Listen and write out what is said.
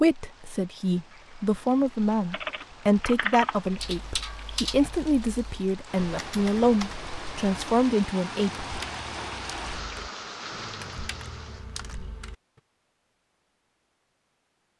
"Wait," said he, "the form of a man, and take that of an ape." He instantly disappeared and left me alone, transformed into an ape.